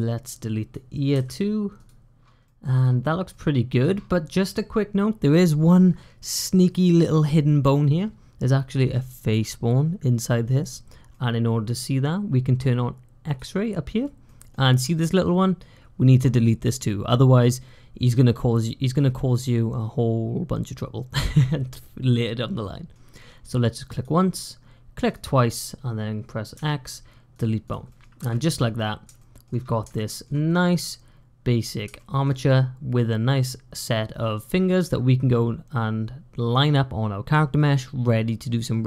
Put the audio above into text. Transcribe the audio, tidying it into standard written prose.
Let's delete the ear too. And that looks pretty good, but just a quick note, there is one sneaky little hidden bone here. There's actually a face bone inside this, and in order to see that, we can turn on X-ray up here, and see this little one? We need to delete this too, otherwise he's gonna cause you a whole bunch of trouble later down the line. So let's just click once, click twice, and then press X, delete bone. And just like that, we've got this nice basic armature with a nice set of fingers that we can go and line up on our character mesh, ready to do some